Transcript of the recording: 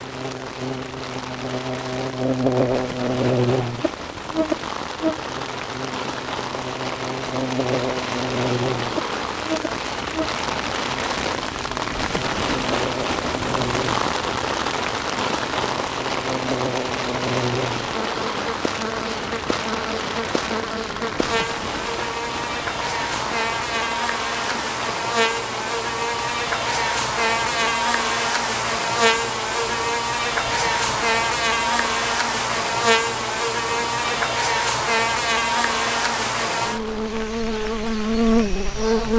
(no speech)